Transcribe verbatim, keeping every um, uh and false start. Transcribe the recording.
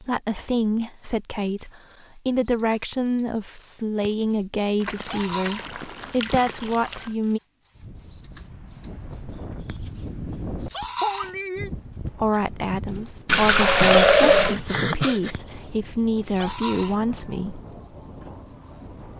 "Like a thing," said Kate, in the direction of slaying a gay deceiver, "if that's what you mean." "All right, Adams, I'll be the justice of the peace if neither of you wants me."